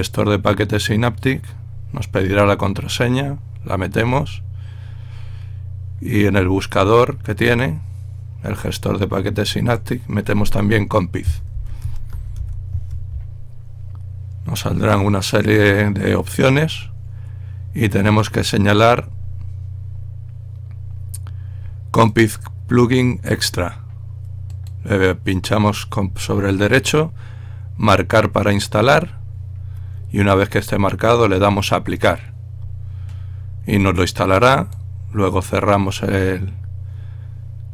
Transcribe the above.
gestor de paquetes Synaptic, nos pedirá la contraseña, la metemos y en el buscador que tiene el gestor de paquetes Synaptic metemos también Compiz. Nos saldrán una serie de opciones y tenemos que señalar Compiz Plugin Extra. Le pinchamos sobre el derecho, marcar para instalar, y una vez que esté marcado le damos a aplicar y nos lo instalará. Luego cerramos el